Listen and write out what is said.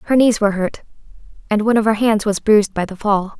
Her knees were hurt, and one of her hands was bruised by the fall.